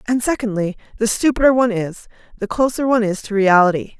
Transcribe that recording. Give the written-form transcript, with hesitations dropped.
And secondly, the stupider one is, the closer one is to reality.